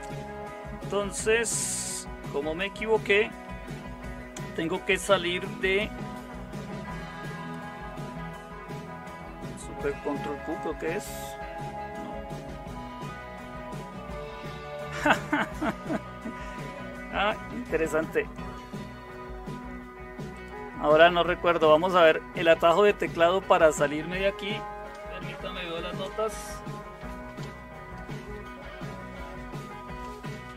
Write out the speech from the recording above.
Entonces, como me equivoqué, tengo que salir de Super Control Q, creo que es. No. Interesante. Ahora no recuerdo, vamos a ver el atajo de teclado para salirme de aquí. Permítame, veo las notas.